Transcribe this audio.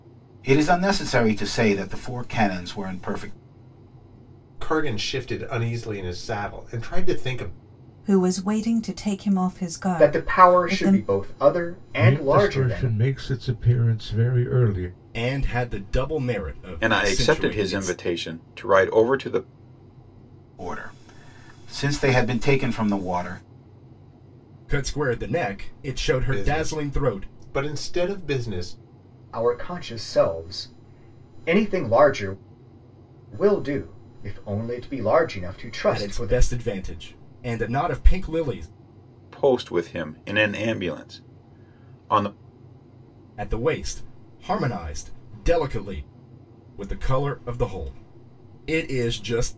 It is unnecessary to say that the 4 cannons were in perfect. Kurgan shifted uneasily in his saddle and tried to think of who was waiting to take him off his guard. That the power should be both other and larger than. Makes its appearance very early. And had the double merit of. And I accepted his invitation to ride over to the order. Since they had been taken from the water. Cut square at the neck, it showed her dazzling throat. But instead of business, our conscious selves, anything larger will do, if only to be large enough to trust. At its best advantage. And a knot of pink lilies. Post with him in an ambulance. At the waist, harmonized delicately with the color of the whole. It is just